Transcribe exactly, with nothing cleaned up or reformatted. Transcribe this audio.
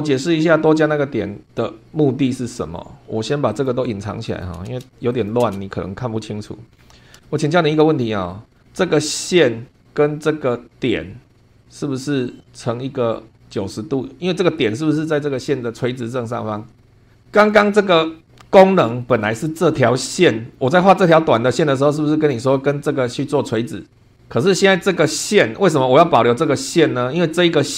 解释一下多加那个点的目的是什么？我先把这个都隐藏起来哈，因为有点乱，你可能看不清楚。我请教你一个问题啊，这个线跟这个点是不是成一个九十度？因为这个点是不是在这个线的垂直正上方？刚刚这个功能本来是这条线，我在画这条短的线的时候，是不是跟你说跟这个去做垂直？可是现在这个线为什么我要保留这个线呢？因为这一个